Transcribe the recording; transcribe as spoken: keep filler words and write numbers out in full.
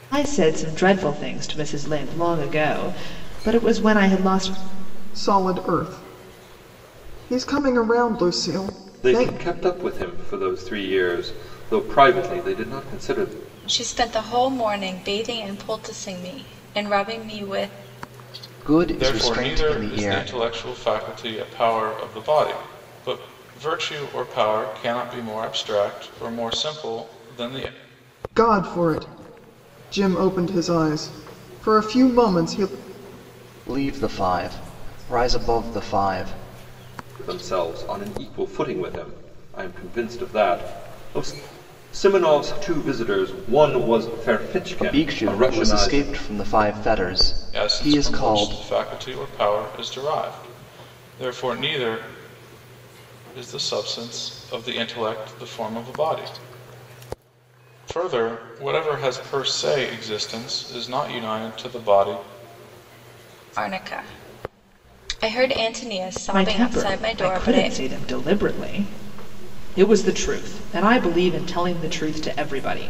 I said some dreadful things to Missus Lynde long ago, but it was when I had lost solid earth. He's coming around, Lucille. They they... kept up with him for those three years, though privately they did not consider them. She spent the whole morning bathing and poulticing me, and rubbing me with... Good is Therefore, restraint in the is ear. The intellectual faculty a power of the body, but virtue or power cannot be more abstract or more simple than the... God for it. Jim opened his eyes. For a few moments he... Leave the five. Rise above the five. Themselves on an equal footing with him. I am convinced of that. Of Simonov's two visitors, one was Ferfitchkin, a Bhikshu who was escaped from the five fetters. Essence he is from called... which the faculty or power is derived. Therefore neither is the substance of the intellect the form of a body. Further, whatever has per se existence is not united to the body. Arnica. I heard Antonius sobbing my temper. outside my door, I couldn't but I... say them deliberately. It was the truth, and I believe in telling the truth to everybody.